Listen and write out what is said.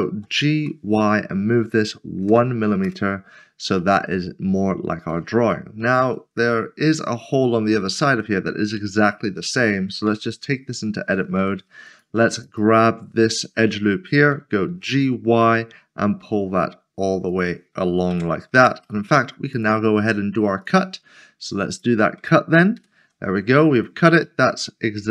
G, Y, and move this 1 millimeter. So that is more like our drawing. Now, there is a hole on the other side of here that is exactly the same. So let's just take this into edit mode. Let's grab this edge loop here, go G, Y, and pull that all the way along like that. And in fact, we can now go ahead and do our cut. So let's do that cut then. There we go, we've cut it. That's exactly